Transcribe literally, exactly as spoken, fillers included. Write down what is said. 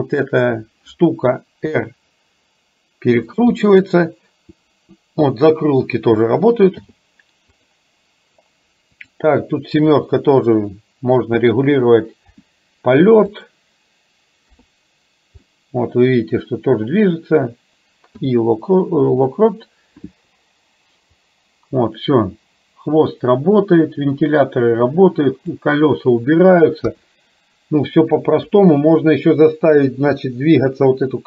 вот эта штука R перекручивается. Вот закрылки тоже работают. Так, тут семерка тоже можно регулировать полет. Вот вы видите, что тоже движется. И локрот. Вот, все. Хвост работает, вентиляторы работают, колеса убираются. Ну, все по-простому. Можно еще заставить, значит, двигаться вот эту